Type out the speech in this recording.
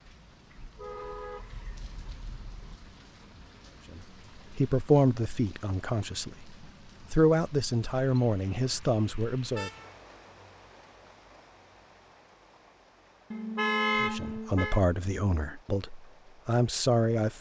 He performed the feat unconsciously. Throughout this entire morning, his thumbs were observed on the part of the owner. "I'm sorry I